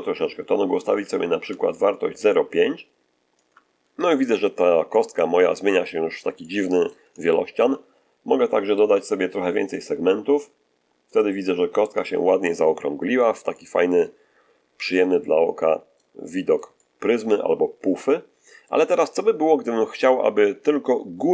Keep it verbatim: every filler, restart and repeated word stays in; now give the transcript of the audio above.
troszeczkę. To mogę ustawić sobie na przykład wartość zero przecinek pięć. No i widzę, że ta kostka moja zmienia się już w taki dziwny wielościan. Mogę także dodać sobie trochę więcej segmentów. Wtedy widzę, że kostka się ładnie zaokrągliła w taki fajny, przyjemny dla oka widok pryzmy albo pufy. Ale teraz co by było, gdybym chciał, aby tylko góra